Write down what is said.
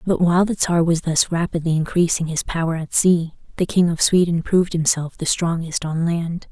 But while the Tsar was thus rapidly increasing his power at sea, the King of Sweden proved himself the strongest on land.